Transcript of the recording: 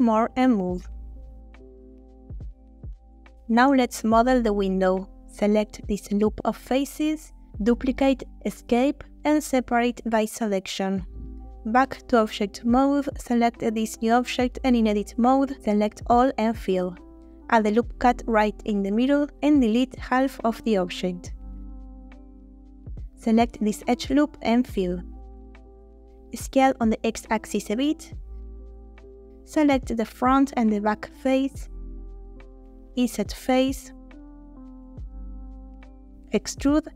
more and move. Now let's model the window. Select this loop of faces, duplicate, escape, and separate by selection. Back to Object Mode, select this new object, and in Edit Mode, select All and Fill. Add a loop cut right in the middle and delete half of the object. Select this edge loop and fill. Scale on the X-axis a bit. Select the front and the back face. Inset face. Extrude